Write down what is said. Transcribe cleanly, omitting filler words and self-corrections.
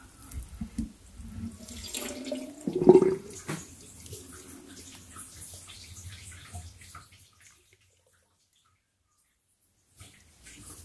(no speech)